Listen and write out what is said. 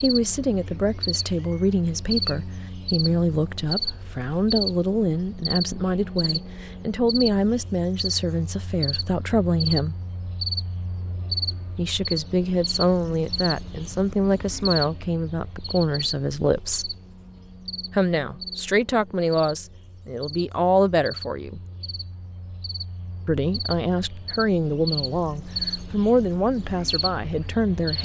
He was sitting at the breakfast table reading his paper. He merely looked up, frowned a little in an absent minded way, and told me I must manage the servants' affairs without troubling him. He shook his big head solemnly at that, and something like a smile came about the corners of his lips. "Come now, straight talk, Moneylaws, and it'll be all the better for you." "Pretty?" I asked, hurrying the woman along, for more than one passer-by had turned their